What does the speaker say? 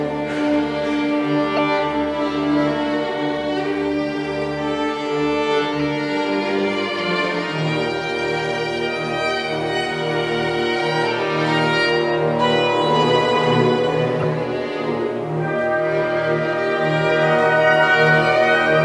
(no speech)